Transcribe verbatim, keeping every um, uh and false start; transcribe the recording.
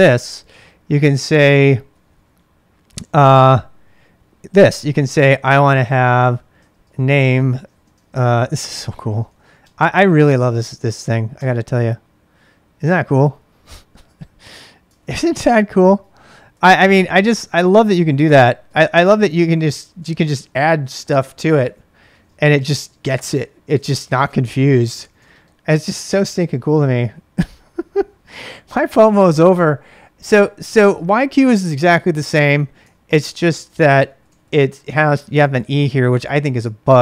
this, you can say uh, this. You can say, I want to have name. Uh, this is so cool. I, I really love this this thing. I got to tell you, isn't that cool? Isn't that cool? I, I mean, I just I love that you can do that. I, I love that you can just you can just add stuff to it, and it just gets it. It's just not confused. And it's just so stinking cool to me. My FOMO is over. So so Y Q is exactly the same. It's just that it has you have an E here, which I think is a bug.